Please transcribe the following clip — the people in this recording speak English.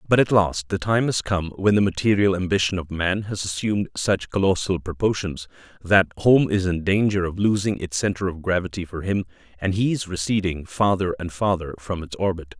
But at last the time has come when the material ambition of man has assumed such colossal proportions that home is in danger of losing its center of gravity for him, and he is receding farther and farther from its orbit.